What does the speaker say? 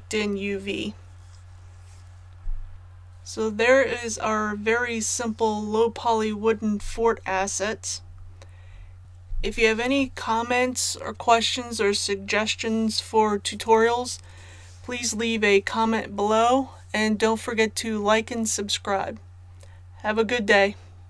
in UV. So there is our very simple low poly wooden fort asset. If you have any comments or questions or suggestions for tutorials, please leave a comment below and don't forget to like and subscribe. Have a good day.